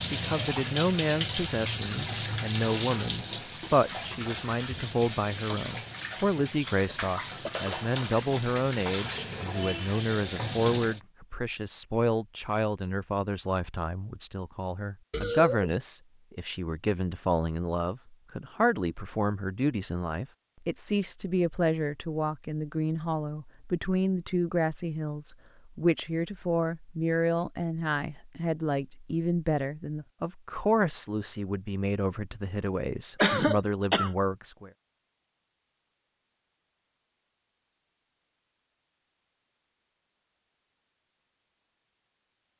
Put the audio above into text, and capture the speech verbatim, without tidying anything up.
She coveted no man's possessions, and no woman's, but she was minded to hold by her own. Poor Lizzie Greystock, as men double her own age, and who had known her as a forward, capricious, spoiled child in her father's lifetime, would still call her. A governess, if she were given to falling in love, could hardly perform her duties in life. It ceased to be a pleasure to walk in the green hollow between the two grassy hills, which heretofore Muriel and I had liked even better than the... Of course Lucy would be made over to the Hittaways, whose mother lived in Warwick Square.